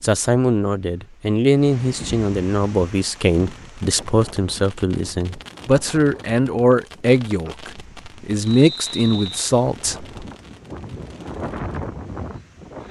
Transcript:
Sir Simon nodded, and leaning his chin on the knob of his cane, disposed himself to listen. Butter and/or egg yolk is mixed in with salt.